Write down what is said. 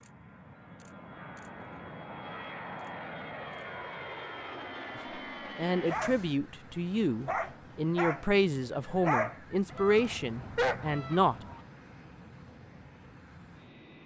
and a tribute to you in your praises of Homer, inspiration and not